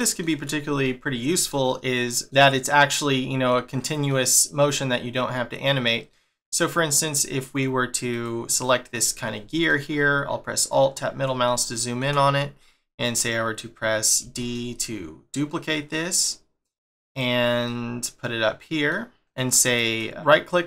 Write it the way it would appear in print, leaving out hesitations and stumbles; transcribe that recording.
this could be particularly pretty useful is that it's actually, you know, a continuous motion that you don't have to animate. So for instance, if we were to select this kind of gear here, I'll press Alt, tap middle mouse to zoom in on it, and say I were to press D to duplicate this and put it up here, and say right click